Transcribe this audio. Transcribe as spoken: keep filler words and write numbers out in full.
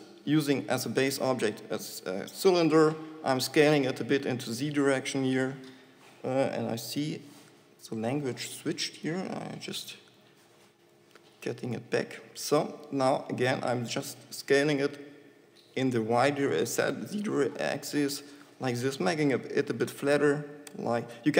using as a base object a, a cylinder. I'm scaling it a bit into Z direction here, uh, and I see the language switched here. I'm just getting it back. So now again, I'm just scaling it in the Y Z axis like this, making it a bit flatter. Like you can